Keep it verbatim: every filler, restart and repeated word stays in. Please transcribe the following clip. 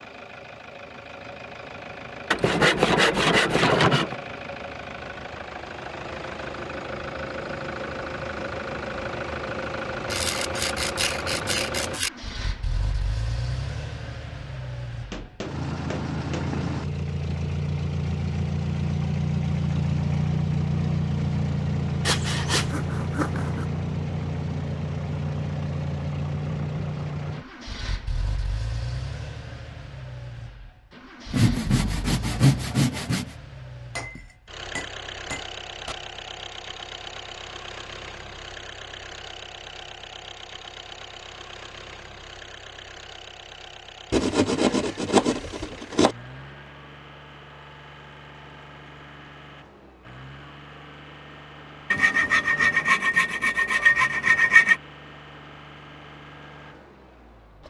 (no speech)